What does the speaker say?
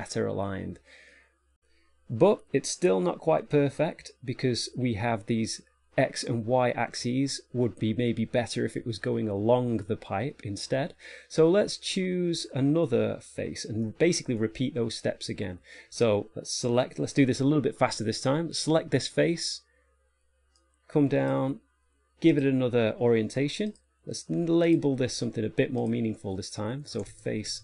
better aligned. But it's still not quite perfect, because we have these X and Y axes. Would be maybe better if it was going along the pipe instead. So let's choose another face and basically repeat those steps again. So let's do this a little bit faster this time. Select this face, come down, give it another orientation. Let's label this something a bit more meaningful this time. So face